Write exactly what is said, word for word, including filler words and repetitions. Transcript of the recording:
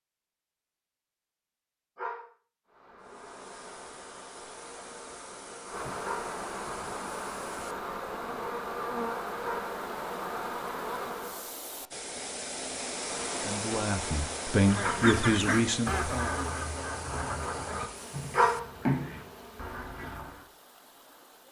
And laughing with his recent